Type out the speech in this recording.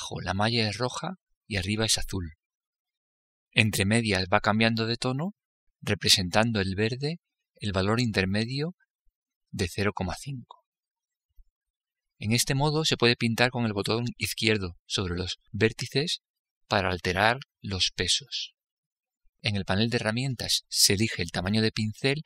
abajo la malla es roja y arriba es azul. Entre medias va cambiando de tono, representando el verde el valor intermedio de 0,5. En este modo se puede pintar con el botón izquierdo sobre los vértices para alterar los pesos. En el panel de herramientas se elige el tamaño de pincel